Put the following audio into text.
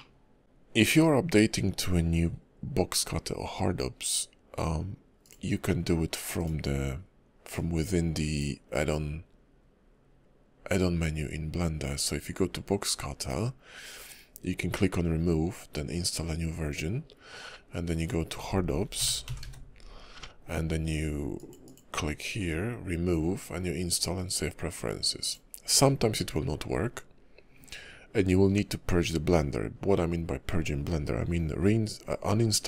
If you're updating to a new box cutter or HardOps, you can do it from within the add-on menu in Blender. So if you go to box cutter, you can click on remove, then install a new version, and then you go to HardOps, and then you click here, remove, and you install and save preferences. Sometimes it will not work, and you will need to purge the Blender. What I mean by purging Blender, I mean uninstall